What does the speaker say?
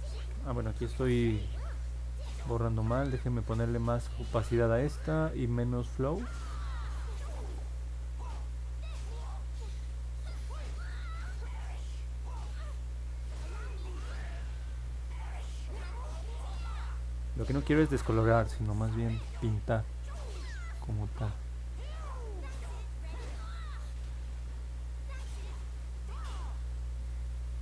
bueno, aquí estoy borrando mal. Déjenme ponerle más opacidad a esta y menos flow. Lo que no quiero es descolorar, sino más bien pintar como tal.